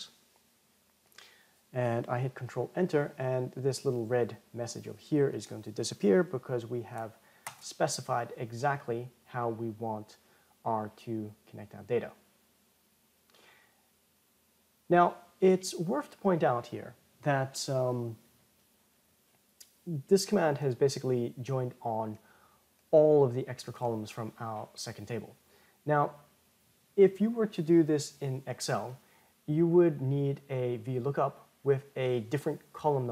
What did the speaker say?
And I hit Control-Enter, and this little red message over here is going to disappear because we have specified exactly how we want R to connect our data. Now, it's worth to point out here that this command has basically joined on all of the extra columns from our second table. Now, if you were to do this in Excel, you would need a VLOOKUP with a different column number